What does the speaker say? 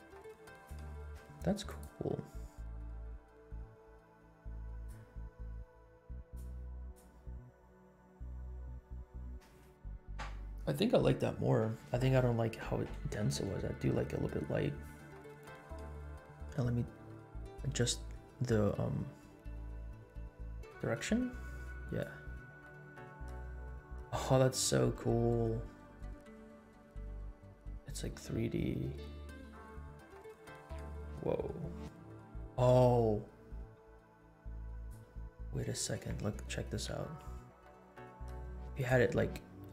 That's cool. I think I like that more. I think I don't like how dense it was. I do like it a little bit light. Now let me adjust the direction. Yeah. Oh, that's so cool. It's like 3D. Whoa. Oh. Wait a second. Look, check this out. If you had it like